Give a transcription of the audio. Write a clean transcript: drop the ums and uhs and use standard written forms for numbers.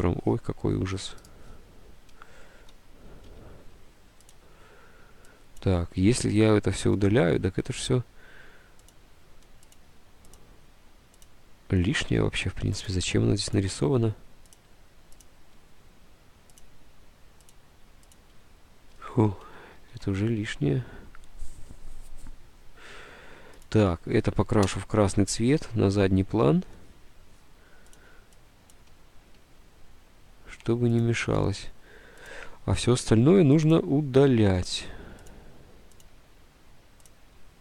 прям, ой, какой ужас. Так, если я это все удаляю, так это же все лишнее вообще, в принципе. Зачем оно здесь нарисовано? Фу, это уже лишнее. Так, это покрашу в красный цвет на задний план, чтобы не мешалось. А все остальное нужно удалять.